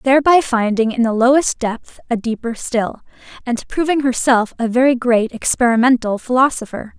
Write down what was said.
thereby finding in the lowest depth a deeper still, and proving herself a very great experimental philosopher.